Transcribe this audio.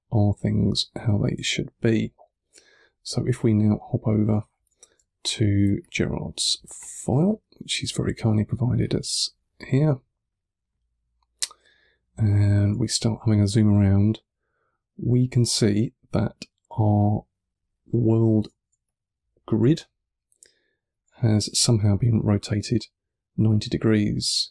are things how they should be. So if we now hop over to Gerard's file, which he's very kindly provided us here, and we start having a zoom around, we can see that our world grid has somehow been rotated 90 degrees.